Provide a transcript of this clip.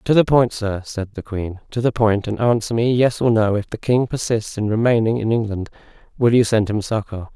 "To the point, sir," said the Queen. "To the point, and answer me yes or no if the king persists in remaining in England. Will you send him succor?"